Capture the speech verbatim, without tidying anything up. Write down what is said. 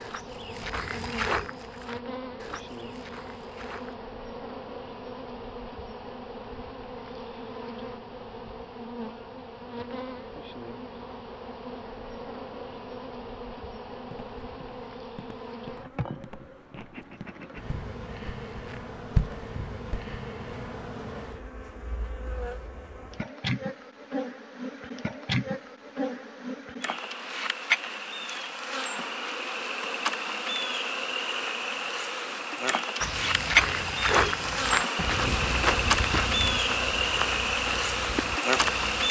(no speech)